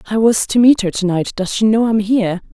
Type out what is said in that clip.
I was to meet her tonight. Does she know I'm here?